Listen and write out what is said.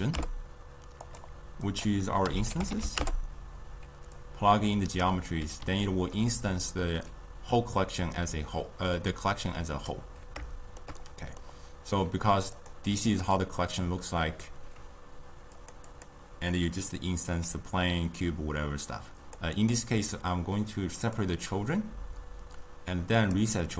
which is our instances. Plug in the geometries, then it will instance the whole collection as a whole, the collection as a whole. Okay, so because this is how the collection looks like, and you just instance the plane, cube, whatever stuff. In this case, I'm going to separate the children and then reset children.